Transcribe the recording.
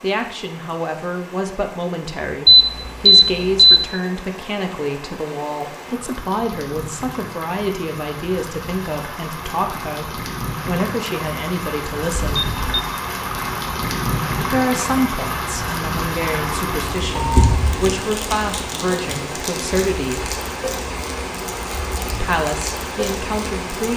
The action, however, was but momentary. His gaze returned mechanically to the wall. It supplied her with such a variety of ideas to think of and to talk about, whenever she had anybody to listen. There are some points in the Hungarian superstition which were fast verging to absurdity. Pallas, he encountered 3